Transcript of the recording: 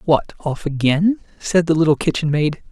"What, off again?" said the little kitchen maid.